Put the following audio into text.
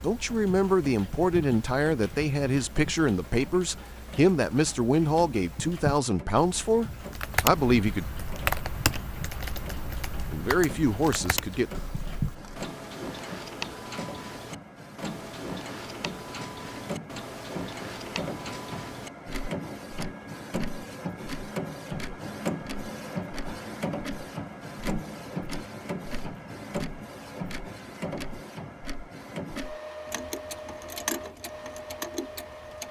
Don't you remember the imported entire that they had his picture in the papers? Him that Mr. Windhall gave 2,000 pounds for? I believe he could... Very few horses could get...